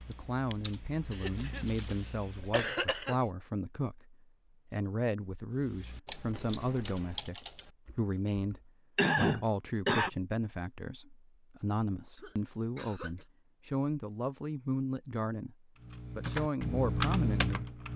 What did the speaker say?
The clown and Pantaloon made themselves white with flour from the cook, and red with rouge from some other domestic, who remained, like all true Christian benefactors, anonymous, and flew open, showing the lovely moonlit garden, but showing more prominently